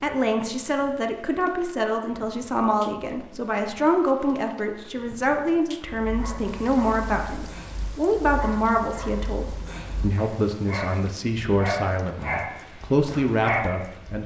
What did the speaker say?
At length she settled that it could not be settled until she saw Molly again, so by a strong gulping effort she resolutely determined to think no more about him, only about the marvels he had told. In helplessness on the seashore silently, closely wrapped up and